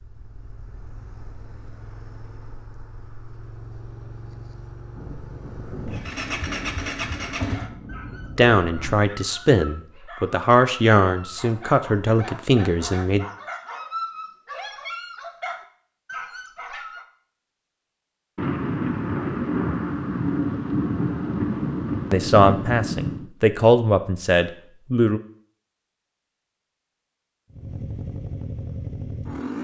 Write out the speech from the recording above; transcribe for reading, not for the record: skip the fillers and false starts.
down and tried to spin, but the harsh yarn soon cut her delicate fingers and made they saw him passing. They called him up and said, "Little